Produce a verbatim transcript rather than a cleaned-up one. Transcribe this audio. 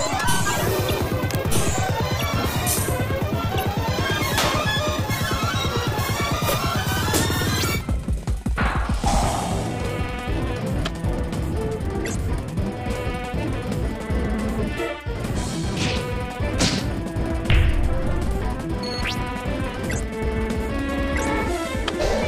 (no speech)